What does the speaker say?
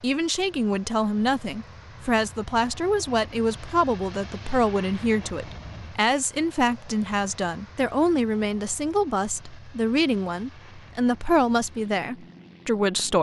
Even shaking would tell him nothing, for as the plaster was wet, it was probable that the pearl would adhere to it, as in fact it has done. There only remained a single bust, the reading one, and the pearl must be there. Mr. Wood's store.